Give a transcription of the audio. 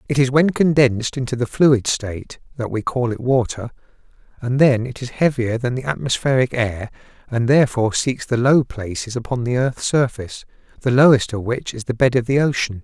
It is when condensed into the fluid state that we call it water, and then it is heavier than the atmospheric air and therefore seeks the low places upon the Earth's surface, the lowest of which is the bed of the ocean.